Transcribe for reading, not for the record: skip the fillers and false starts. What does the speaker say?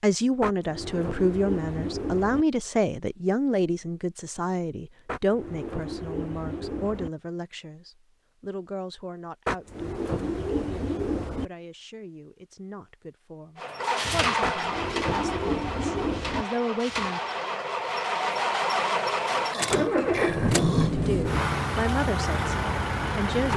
As you wanted us to improve your manners, allow me to say that young ladies in good society don't make personal remarks or deliver lectures. Little girls who are not out but I assure you it's not good form. What is that? As though awakening to do. My mother said so, and Josie